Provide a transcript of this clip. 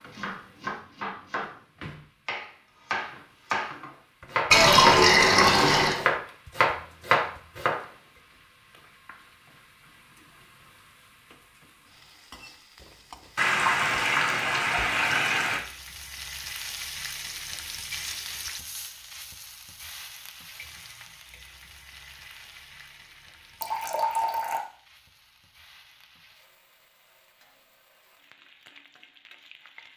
(no speech)